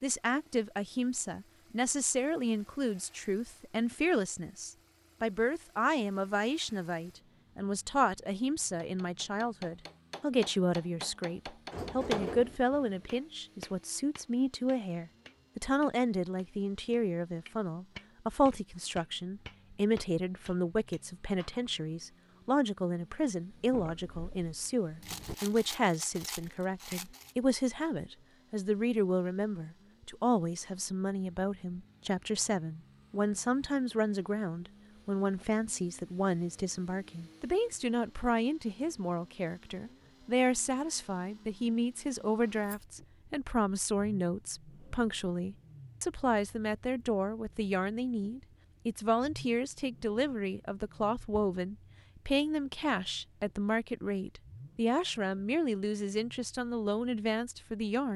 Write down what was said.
This act of ahimsa necessarily includes truth and fearlessness. By birth, I am a Vaishnavite and was taught ahimsa in my childhood. I'll get you out of your scrape. Helping a good fellow in a pinch is what suits me to a hair. The tunnel ended like the interior of a funnel, a faulty construction, imitated from the wickets of penitentiaries, logical in a prison, illogical in a sewer, and which has since been corrected. It was his habit, as the reader will remember, to always have some money about him. Chapter 7. One sometimes runs aground when one fancies that one is disembarking. The banks do not pry into his moral character. They are satisfied that he meets his overdrafts and promissory notes punctually, supplies them at their door with the yarn they need. Its volunteers take delivery of the cloth woven, paying them cash at the market rate. The ashram merely loses interest on the loan advanced for the yarn.